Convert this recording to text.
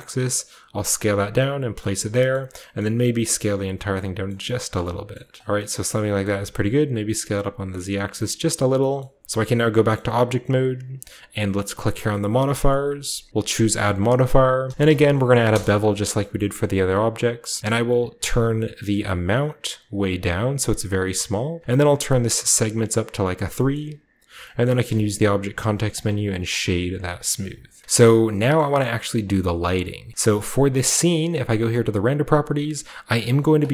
axis, I'll scale that down and place it there, and then maybe scale the entire thing down just a little bit. All right, so something like that is pretty good. Maybe scale it up on the z-axis just a little. So I can now go back to object mode, and let's click here on the modifiers. We'll choose add modifier, and again, we're gonna add a bevel just like we did for the other objects, and I will turn the amount way down so it's very small, and then I'll turn this segments up to like a 3, and then I can use the object context menu and shade that smooth. So now I want to actually do the lighting. So for this scene, if I go here to the render properties, I am going to be